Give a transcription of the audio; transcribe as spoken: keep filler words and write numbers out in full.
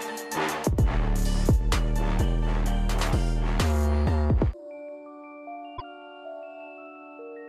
(no speech)